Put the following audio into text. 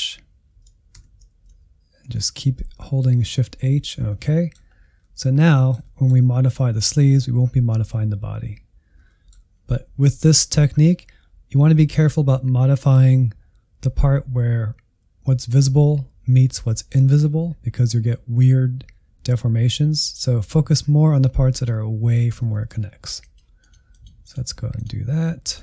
Just keep holding Shift H. Okay. So now when we modify the sleeves, we won't be modifying the body. But with this technique, you want to be careful about modifying the part where what's visible meets what's invisible, because you'll get weird deformations. So focus more on the parts that are away from where it connects. So let's go and do that.